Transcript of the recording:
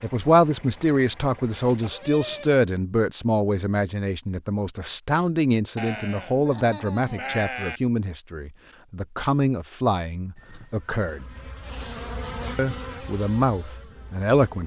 It was while this mysterious talk with the soldiers still stirred in Bert Smallways' imagination that the most astounding incident in the whole of that dramatic chapter of human history, the coming of flying, occurred. With a mouth, an eloquent